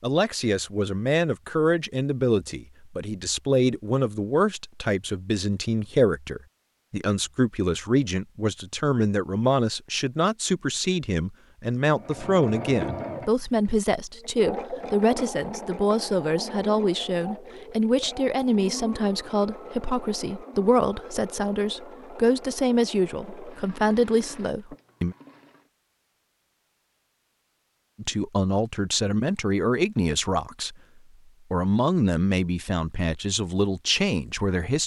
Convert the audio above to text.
Alexius was a man of courage and ability, but he displayed one of the worst types of Byzantine character. The unscrupulous regent was determined that Romanus should not supersede him and mount the throne again. Both men possessed, too, the reticence the Bolsovers had always shown, and which their enemies sometimes called hypocrisy. "The world," said Saunders, "goes the same as usual, confoundedly slow." To unaltered sedimentary or igneous rocks, or among them may be found patches of little change where their history